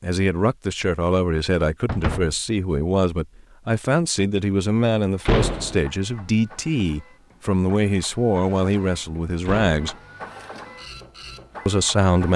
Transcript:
As he had rucked the shirt all over his head, I couldn't at first see who he was, but I fancied that he was a man in the first stages of DT, from the way he swore while he wrestled with his rags. It was a sound